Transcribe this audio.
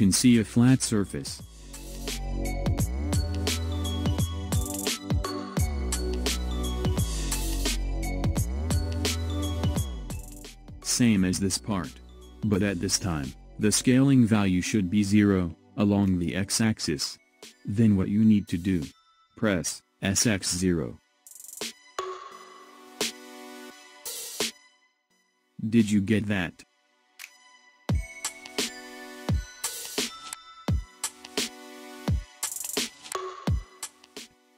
can see a flat surface. Same as this part. But at this time, the scaling value should be 0, along the x-axis. Then what you need to do? Press SX0. Did you get that?